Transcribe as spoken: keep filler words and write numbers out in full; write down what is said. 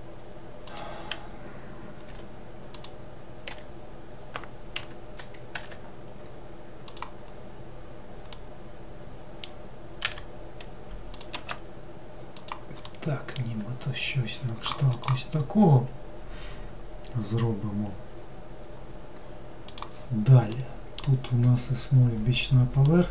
Так, нібито щось на кшталт ось такого зробимо. Далі. Тут у нас існує бічна поверхня.